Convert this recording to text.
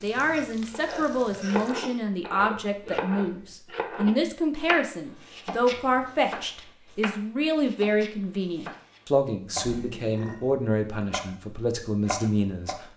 They are as inseparable as motion and the object that moves. And this comparison, though far-fetched, is really very convenient. Flogging soon became an ordinary punishment for political misdemeanors